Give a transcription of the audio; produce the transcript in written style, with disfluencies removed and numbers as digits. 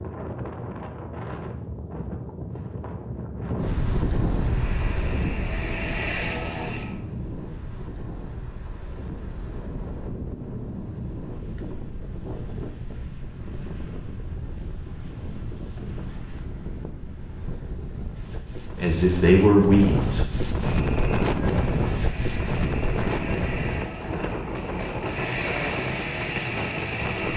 As if they were weeds.